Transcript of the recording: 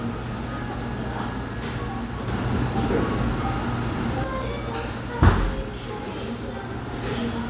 (no speech)